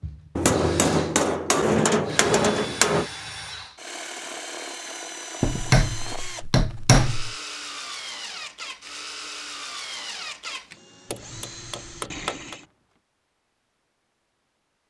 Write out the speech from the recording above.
(no speech)